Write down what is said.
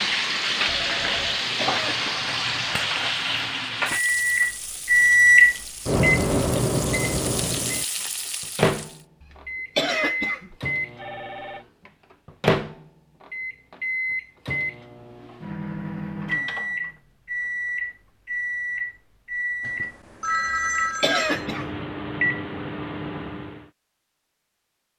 (no speech)